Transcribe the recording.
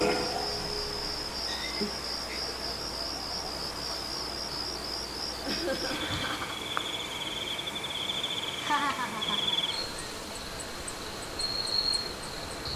(no speech)